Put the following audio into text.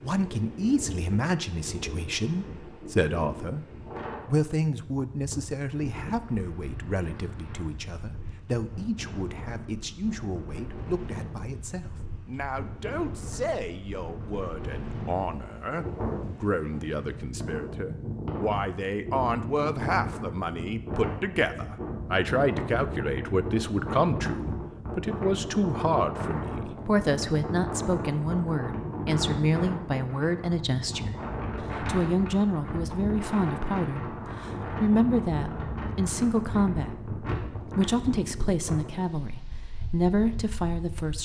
One can easily imagine a situation, said Arthur, where things would necessarily have no weight relatively to each other, though each would have its usual weight looked at by itself. Now don't say your word and honor, groaned the other conspirator. Why, they aren't worth half the money put together. I tried to calculate what this would come to, but it was too hard for me. Porthos, who had not spoken one word, answered merely by a word and a gesture. To a young general who was very fond of powder, remember that, in single combat, which often takes place in the cavalry, never to fire the first